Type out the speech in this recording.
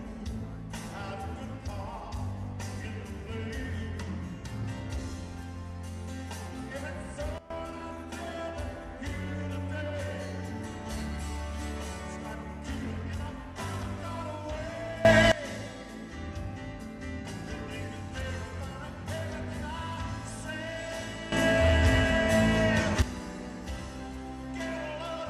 (no speech)